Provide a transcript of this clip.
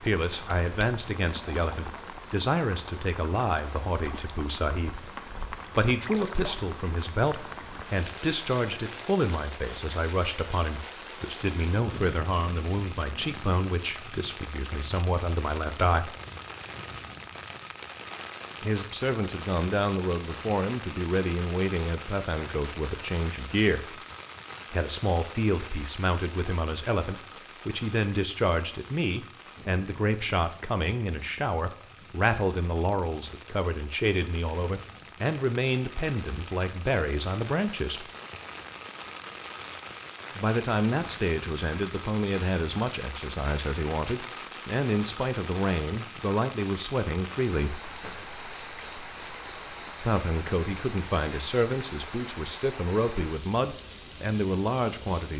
Fearless, I advanced against the elephant, desirous to take alive the haughty Tippoo Sahib. But he drew a pistol from his belt and discharged it full in my face as I rushed upon him, which did me no further harm than wound my cheekbone, which disfigures me somewhat under my left eye. His servants had gone down the road before him to be ready and waiting at Pathankot with a change of gear. He had a small field piece mounted with him on his elephant, which he then discharged at me, and the grape shot coming in a shower rattled in the laurels that covered and shaded me all over, and remained pendant like berries on the branches. By the time that stage was ended, the pony had had as much exercise as he wanted, and in spite of the rain, Golightly was sweating freely. Pathankot, he couldn't find his servants, his boots were stiff and ropey with mud, and there were large quantities